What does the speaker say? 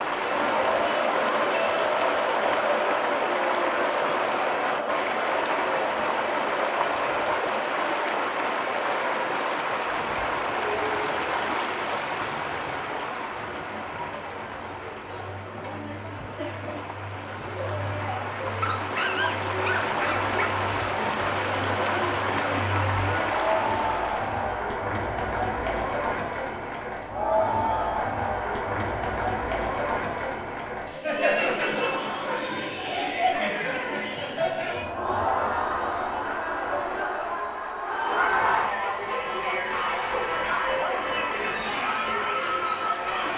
(no speech)